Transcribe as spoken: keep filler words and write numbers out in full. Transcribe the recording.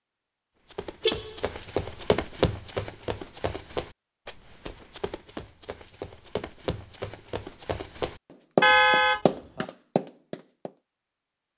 (no speech)